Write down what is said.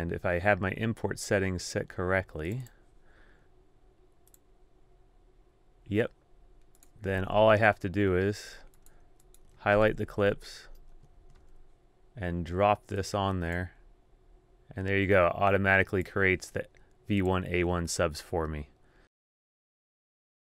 And if I have my import settings set correctly, yep, then all I have to do is highlight the clips and drop this on there. And there you go, it automatically creates the V1A1 subs for me.